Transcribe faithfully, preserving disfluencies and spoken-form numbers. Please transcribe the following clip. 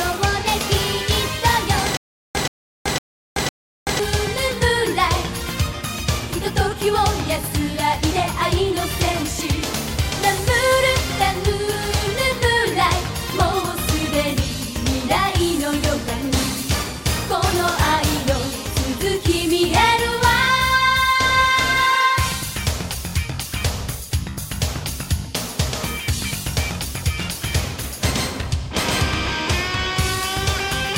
(no speech)